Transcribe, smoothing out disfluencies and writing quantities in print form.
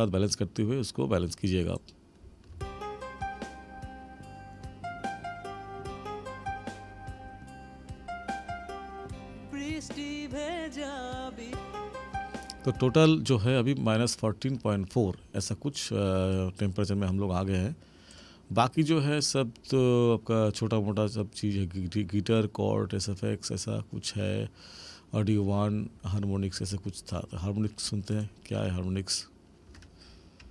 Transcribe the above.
Balance करते हुए उसको बैलेंस कीजिएगा आप। तो टोटल जो है अभी -14.4 ऐसा कुछ टेम्परेचर में हम लोग आ गए हैं। बाकी जो है सब तो आपका छोटा मोटा सब चीज़ है, गिटार, कॉर्ड, SFX ऐसा कुछ है, ऑडियो 1, हारमोनिक्स ऐसा कुछ था। हारमोनिक्स सुनते हैं, क्या है हारमोनिक्स।